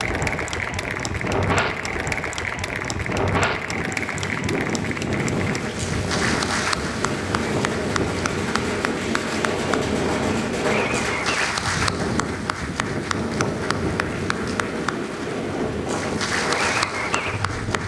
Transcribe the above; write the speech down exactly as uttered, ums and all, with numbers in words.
(no speech)